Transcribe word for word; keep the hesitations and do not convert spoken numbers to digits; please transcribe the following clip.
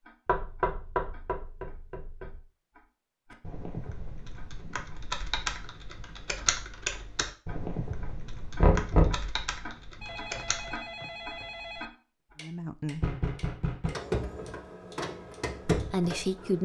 And if he could